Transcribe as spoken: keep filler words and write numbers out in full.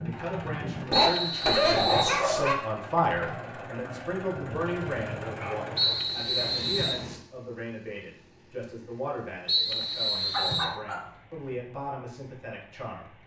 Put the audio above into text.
to cut a branch from a certain tree that makes it set on fire, and then sprinkled the burning brand with water. After that, the vehemence of the rain abated, just as the water vanished when it fell on the vulnerable branch. Probably at bottom a sympathetic charm.